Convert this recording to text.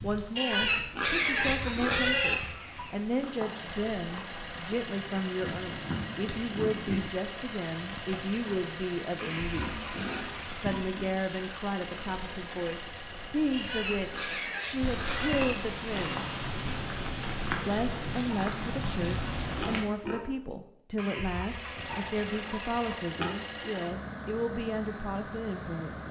Once more, put yourself in their places, and then judge them gently from your own, if you would be just to them, if you would be of any use. Suddenly Garabin cried at the top of his voice, "Seize the witch! She has killed the prince!" Less and less for the church, and more for the people, till at last, if there be Catholicism still, it will be under Protestant influence,